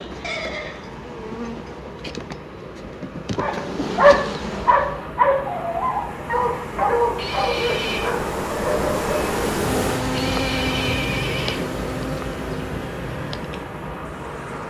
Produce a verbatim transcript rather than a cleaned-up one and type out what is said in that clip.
(no speech)